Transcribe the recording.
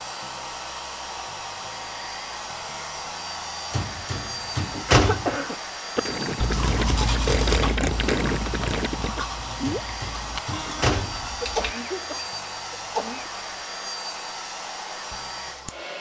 (no speech)